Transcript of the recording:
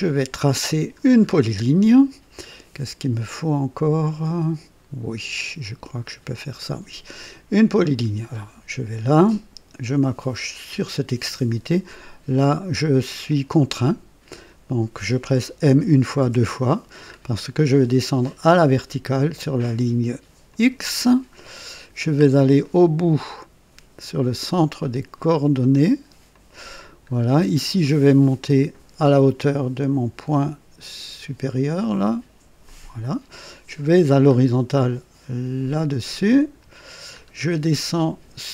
Je vais tracer une polyligne. Qu'est-ce qu'il me faut encore? Oui, je crois que je peux faire ça, oui. Une polyligne. Alors, je vais là, je m'accroche sur cette extrémité. Là, je suis contraint. Donc, je presse M une fois, deux fois, parce que je vais descendre à la verticale sur la ligne X. Je vais aller au bout sur le centre des coordonnées. Voilà, ici, je vais monter à la hauteur de mon point supérieur, là. Voilà, je vais à l'horizontale là-dessus. Je descends